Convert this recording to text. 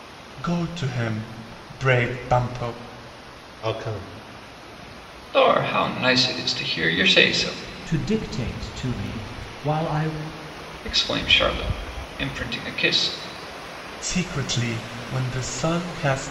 Go to him, brave Bumpo. I'll come. Lord, how nice it is to hear your say-so. To dictate to me, while I... exclaimed Charlotte, imprinting a kiss. Secretly, when the sun has